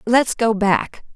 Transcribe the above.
Let's go back.